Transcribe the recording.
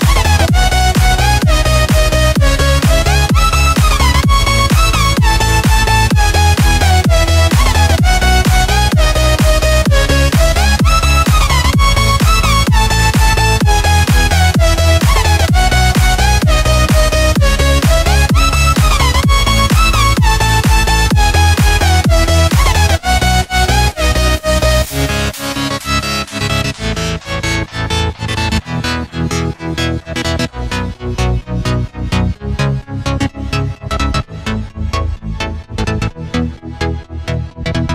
(no speech)